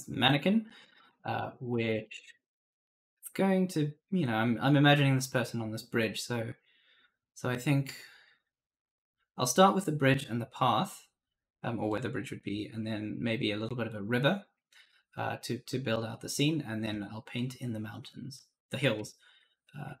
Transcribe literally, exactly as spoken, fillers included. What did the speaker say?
mannequin, uh, which is going to, you know, I'm, I'm imagining this person on this bridge. So, so I think I'll start with the bridge and the path, um, or where the bridge would be, and then maybe a little bit of a river uh, to, to build out the scene. And then I'll paint in the mountains, the hills, uh,